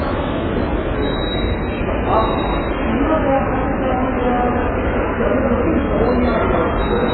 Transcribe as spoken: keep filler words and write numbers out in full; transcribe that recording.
(no speech)